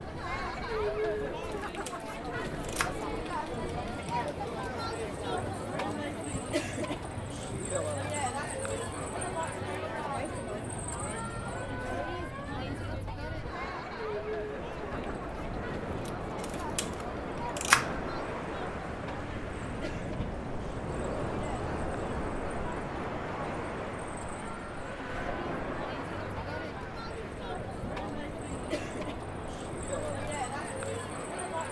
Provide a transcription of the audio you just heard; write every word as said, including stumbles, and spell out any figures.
(no speech)